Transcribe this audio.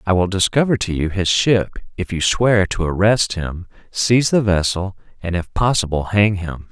I will discover to you his ship, if you swear to arrest him, seize the vessel, and if possible hang him.